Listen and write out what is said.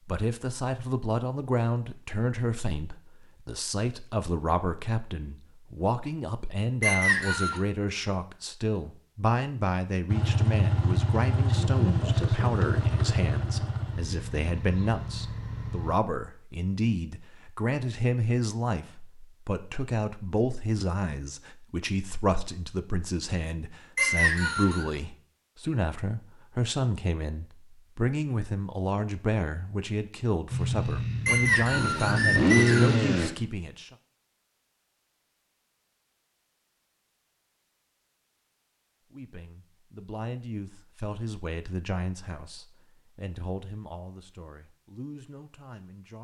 But if the sight of the blood on the ground turned her faint, the sight of the robber captain walking up and down was a greater shock still. By and by they reached a man who was grinding stones to powder in his hands, as if they had been nuts. The robber, indeed, granted him his life, but took out both his eyes, which he thrust into the prince's hand, saying brutally. Soon after, her son came in, bringing with him a large bear which he had killed for supper. When the giant found that it was no use keeping it shut, weeping, the blind youth felt his way to the giant's house, and told him all the story. Lose no time in